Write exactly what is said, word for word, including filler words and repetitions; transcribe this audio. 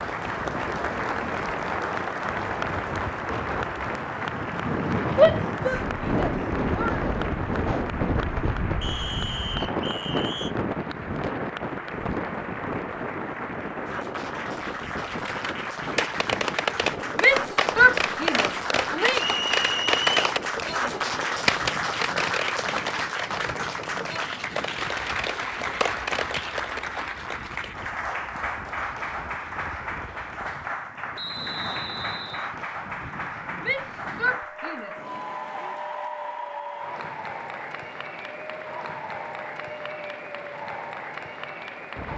(no speech)